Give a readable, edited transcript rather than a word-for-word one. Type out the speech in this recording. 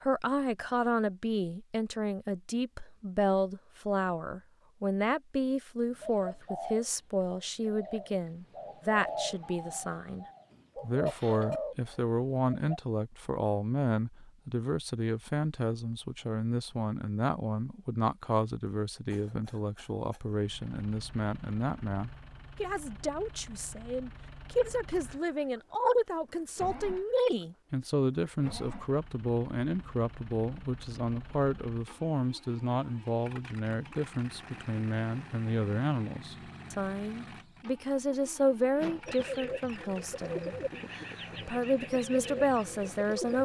Her eye caught on a bee entering a deep-belled flower. When that bee flew forth with his spoil, she would begin. That should be the sign. Therefore, if there were one intellect for all men, the diversity of phantasms which are in this one and that one would not cause a diversity of intellectual operation in this man and that man. He has doubts, you say, and gives up his living and all without consulting me. And so the difference of corruptible and incorruptible, which is on the part of the forms, does not involve a generic difference between man and the other animals. Sign, because it is so very different from Helston. Partly because Mr. Bell says there is an